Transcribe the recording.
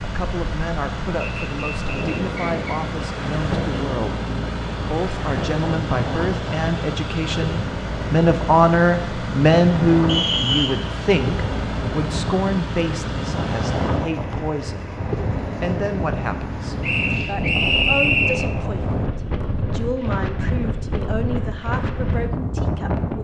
A couple of men are put up for the most dignified office known to the world. Both are gentlemen by birth and education, men of honor, men who, you would think, would scorn baseness as they hate poison. And then what happens? But, oh disappointment. Jewel Mine proved to be only the half of a broken teacup